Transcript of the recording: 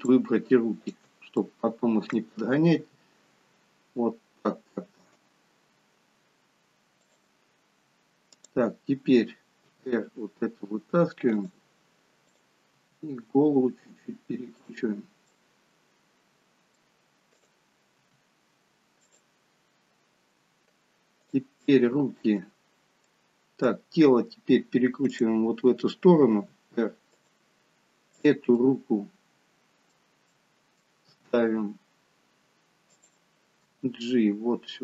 выбрать и руки, чтобы потом их не подгонять. Вот так. Так, теперь вот это вытаскиваем и голову чуть-чуть перекручиваем. Теперь руки. Так, тело теперь перекручиваем вот в эту сторону. Эту руку ставим G вот сюда.